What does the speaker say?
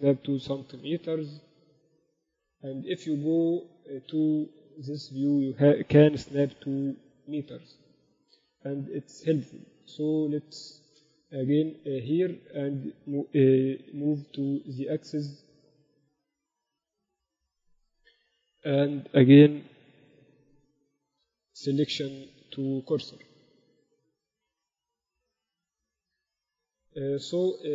that 2 centimeters. And if you go to this view, you can snap 2 meters, and it's helpful. So let's again here and move to the axis, and again selection to cursor.